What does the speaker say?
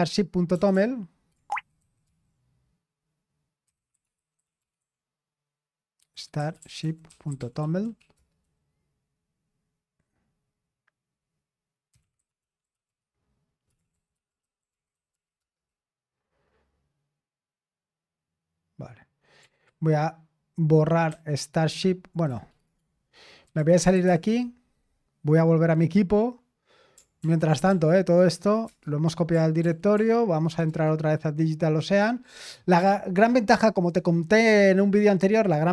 Ship.toml. Starship.toml. Vale. Voy a borrar Starship. Bueno, me voy a salir de aquí. Voy a volver a mi equipo. Mientras tanto, todo esto lo hemos copiado al directorio. Vamos a entrar otra vez a DigitalOcean. La gran ventaja, como te conté en un vídeo anterior, la gran